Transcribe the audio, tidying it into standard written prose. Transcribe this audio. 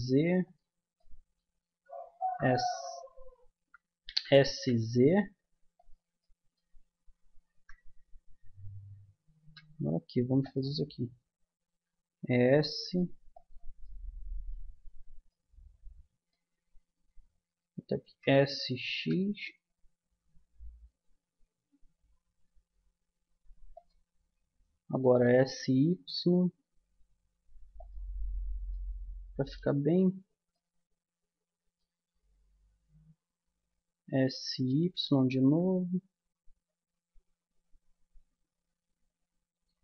Aqui, vamos fazer isso aqui. SX agora SY para ficar bem, SY de novo,